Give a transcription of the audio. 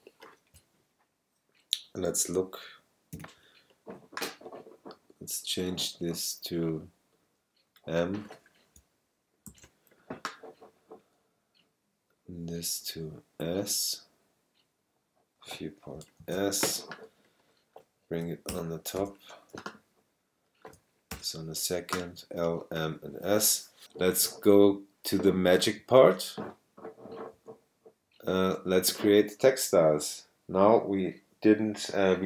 let's look. Let's change this to M, and this to S, viewport S, bring it on the top, this on the second, L, M, and S. Let's go to the magic part. Let's create textiles. Now we